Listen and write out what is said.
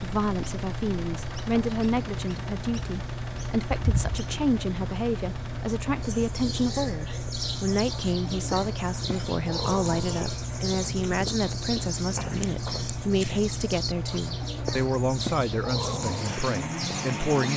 violence of her feelings rendered her negligent of her duty, and effected such a change in her behaviour as attracted the attention of all. When night came he saw the castle before him all lighted up, and as he imagined that the princess must be in it, he made haste to get there too. They were alongside their unsuspecting prey, and pouring